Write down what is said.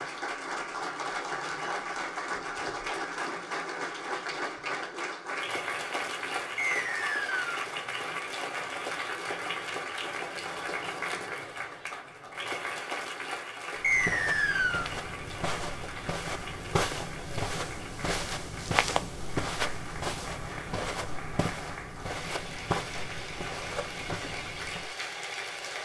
(no speech)